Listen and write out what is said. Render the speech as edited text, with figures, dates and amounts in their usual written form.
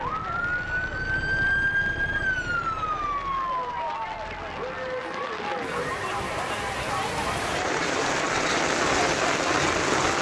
(no speech)